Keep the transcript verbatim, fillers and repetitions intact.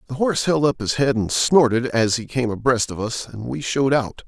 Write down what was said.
The horse held up his head and snorted as he came abreast of us, and we showed out.